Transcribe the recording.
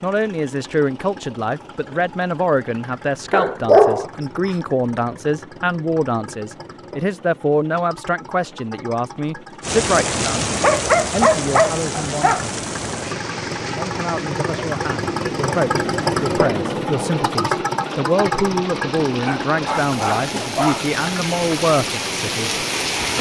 Not only is this during cultured life, but the Red Men of Oregon have their scalp dances, and green corn dances, and war dances. It is therefore no abstract question that you ask me, is it right to dance? Enter your colours and wine. Then come out and give us your hand, your vote, your prayers, your sympathies. The whirlpool of the ballroom drags down the life, the beauty and the moral worth of the city.